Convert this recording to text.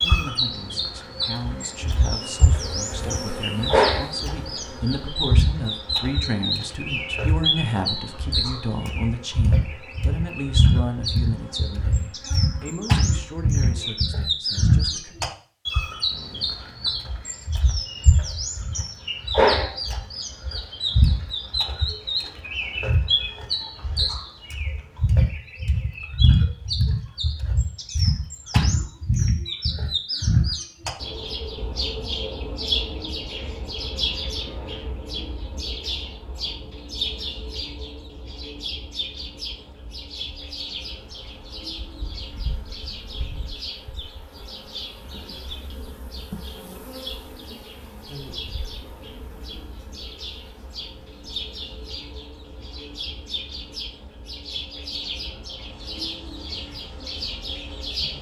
One of the hunters, hounds should have self-start with their mates once a week, in the proportion of 3 trainers to each. You are in the habit of keeping your dog on the chain. Let him at least run a few minutes every day. A most extraordinary circumstance has just occurred.